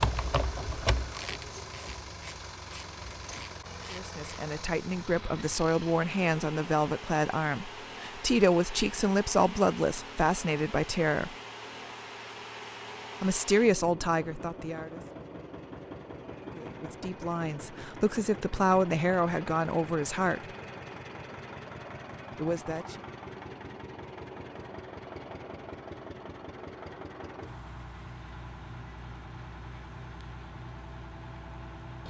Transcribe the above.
And a tightening grip of the soiled, worn hands on the velvet-clad arm. Tito, with cheeks and lips all bloodless, fascinated by terror. A mysterious old tiger, thought the artist, with deep lines. Looks as if the plow and the harrow had gone over his heart. It was that